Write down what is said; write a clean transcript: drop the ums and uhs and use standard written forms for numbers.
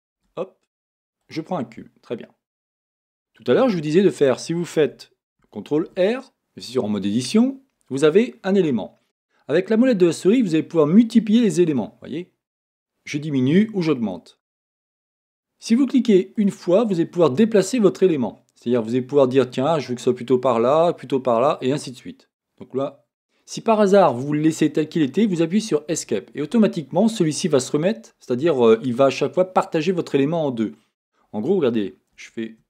Hop, je prends un cube. Très bien. Tout à l'heure, je vous disais de faire, si vous faites CTRL-R, c'est sûr en mode édition, vous avez un élément. Avec la molette de la souris, vous allez pouvoir multiplier les éléments. Voyez, je diminue ou j'augmente. Si vous cliquez une fois, vous allez pouvoir déplacer votre élément. C'est-à-dire, vous allez pouvoir dire, tiens, je veux que ce soit plutôt par là, et ainsi de suite. Donc là, si par hasard, vous le laissez tel qu'il était, vous appuyez sur Escape. Et automatiquement, celui-ci va se remettre, c'est-à-dire, il va à chaque fois partager votre élément en deux. En gros, regardez, je fais